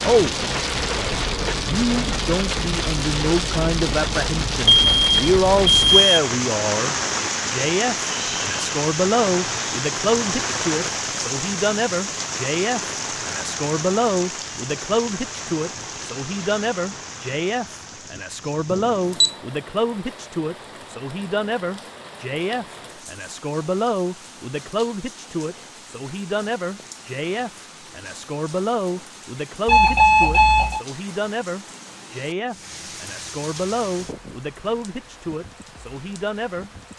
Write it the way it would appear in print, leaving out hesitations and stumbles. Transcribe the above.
Oh! You don't be under no kind of apprehension. We're all square, we are. JF, score below, with a clove hitch to it, so he done ever. JF, score below, with a clove hitch to it, so he done ever. JF, and a score below, with a clove hitch to it, so he done ever. JF, and a score below, with a clove hitch to it, so he done ever. JF, and a score below, with a clove hitch to it, so he done ever. JF, and a score below, with a clove hitch to it, so he done ever.